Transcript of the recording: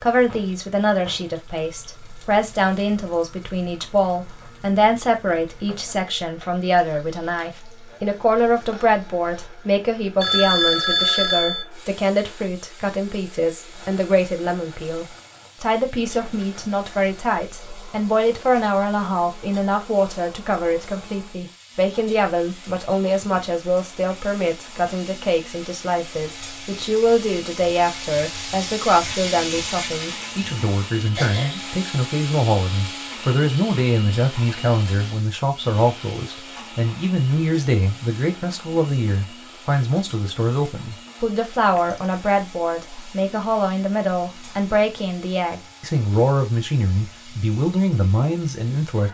Cover these with another sheet of paste. Press down the intervals between each ball, and then separate each section from the other with a knife. In a corner of the bread board make a heap of the almonds with the sugar, the candied fruit cut in pieces, and the grated lemon peel. Tie the piece of meat not very tight, and boil it for an hour and a half in enough water to cover it completely. Bake in the oven, but only as much as will still permit cutting the cakes into slices, which you will do the day after, as the crust will then be softened. Each of the workers in turn takes an occasional holiday, for there is no day in the Japanese calendar when the shops are all closed, and even New Year's Day, the great festival of the year, finds most of the stores open. Put the flour on a breadboard, make a hollow in the middle, and break in the egg. This roar of machinery bewildering the minds and intellect